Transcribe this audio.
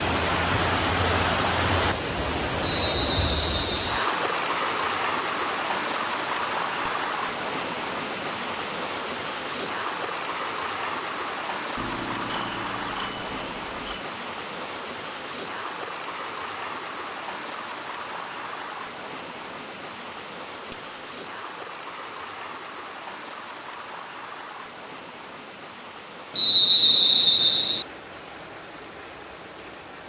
(no speech)